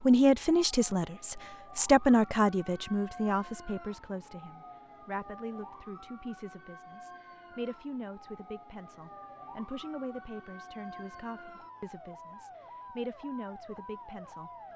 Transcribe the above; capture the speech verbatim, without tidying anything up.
When he had finished his letters, Stepan Arkadyevitch moved the office papers close to him, rapidly looked through two pieces of business, made a few notes with a big pencil, and pushing away the papers turned to his coffee. Of business, made a few notes with a big pencil,